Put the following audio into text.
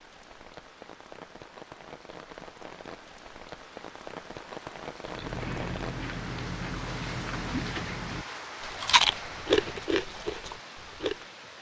(no speech)